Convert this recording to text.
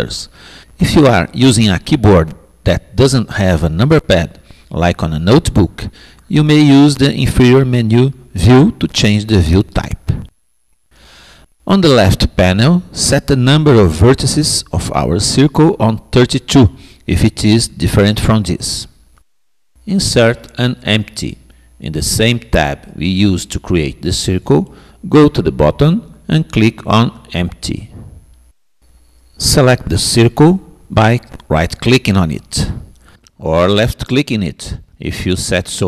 If you are using a keyboard that doesn't have a number pad, like on a notebook, you may use the inferior menu view to change the view type. On the left panel, set the number of vertices of our circle on 32 if it is different from this. Insert an empty. In the same tab we used to create the circle, go to the bottom and click on Empty. Select the circle by right-clicking on it, or left-clicking it if you set so.